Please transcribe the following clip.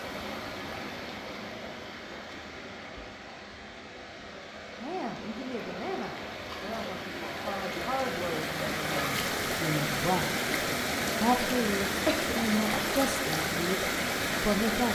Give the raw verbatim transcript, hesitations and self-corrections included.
Man, you give me a banana. Wow. After you, you know, just like for me, that